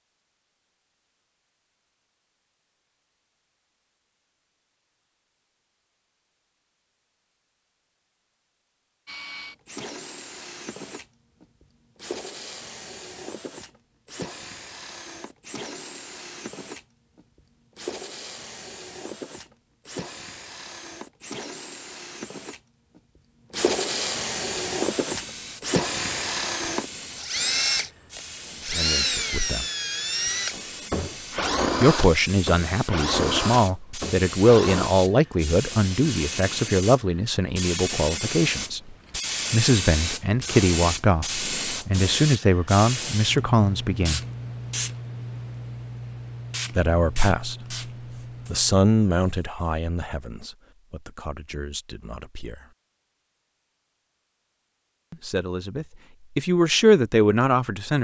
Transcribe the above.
Your portion is unhappily so small that it will in all likelihood undo the effects of your loveliness and amiable qualifications." Mrs. Bennet and Kitty walked off, and as soon as they were gone, Mr. Collins began. That hour passed. The sun mounted high in the heavens, but the cottagers did not appear. "Said Elizabeth, "if you were sure that they would not offer to send